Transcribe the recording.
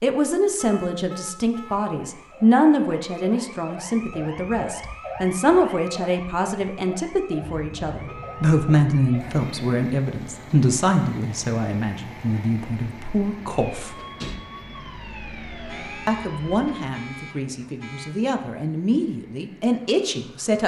It was an assemblage of distinct bodies, none of which had any strong sympathy with the rest, and some of which had a positive antipathy for each other. Both Manton and Phelps were in evidence, and decidedly so, I imagine, from the viewpoint of poor Cough. Back of one hand the greasy fingers of the other, and immediately an itching set up